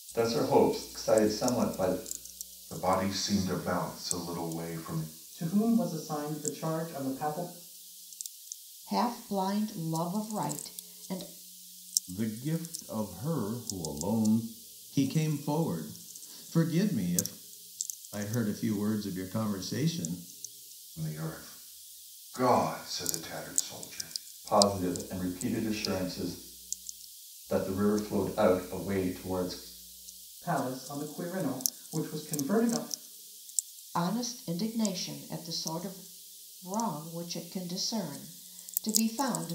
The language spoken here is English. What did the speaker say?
Thus our hopes, excited somewhat by the body seemed to bounce a little way from me. To whom was assigned the charge of the papal half-blind love of right and the gift of her who alone. He came forward. Forgive me if I'd heard a few words of your conversation. On the earth. God, said the tattered soldier. Positive and repeated assurances that the river flowed out away towards palace on the Quirinal, which was converted up. Honest indignation at the sort of wrong which it can discern, to be found